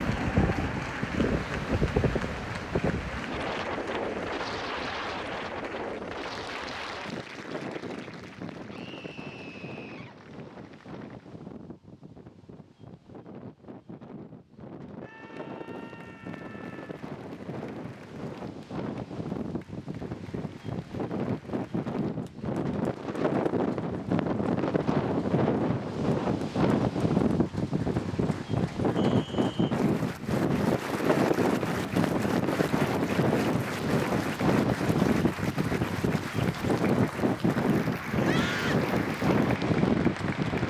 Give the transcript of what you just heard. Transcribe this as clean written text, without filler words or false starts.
(no speech)